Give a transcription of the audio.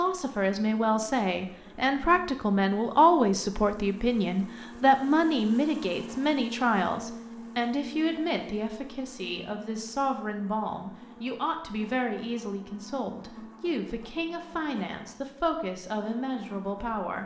Philosophers may well say, and practical men will always support the opinion, that money mitigates many trials, and if you admit the efficacy of this sovereign balm, you ought to be very easily consoled, you, the king of finance, the focus of immeasurable power.